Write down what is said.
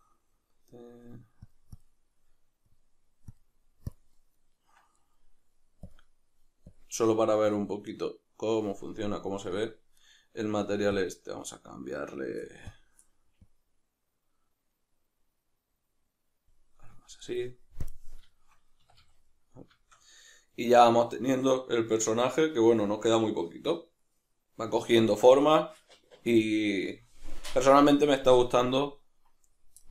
Solo para ver un poquito cómo funciona, cómo se ve. El material este, vamos a cambiarle algo más así. Y ya vamos teniendo el personaje, que bueno, nos queda muy poquito. Va cogiendo forma y personalmente me está gustando